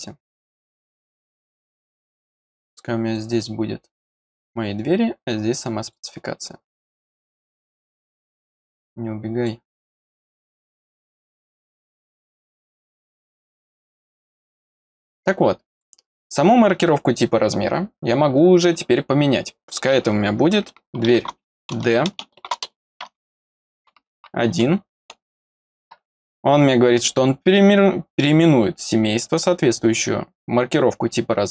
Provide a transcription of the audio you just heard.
Пускай у меня здесь будет мои двери, а здесь сама спецификация. Не убегай. Так вот, саму маркировку типа размера я могу уже теперь поменять. Пускай это у меня будет дверь D1. Он мне говорит, что он переименует семейство, соответствующую маркировку типа размера.